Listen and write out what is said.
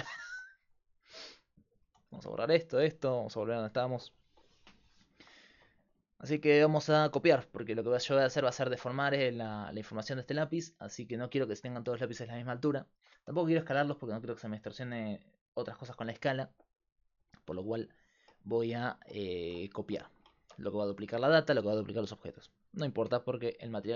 Vamos a borrar esto, vamos a volver a donde estábamos. Así que vamos a copiar, porque lo que yo voy a hacer va a ser deformar la información de este lápiz. Así que no quiero que tengan todos los lápices a la misma altura. Tampoco quiero escalarlos porque no quiero que se me distorsione otras cosas con la escala. Por lo cual voy a copiar. Lo que va a duplicar la data, lo que va a duplicar los objetos. No importa porque el material